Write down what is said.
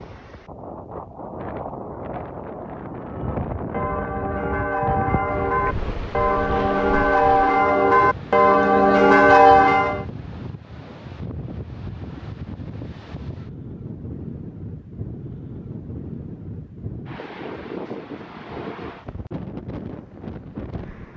(no speech)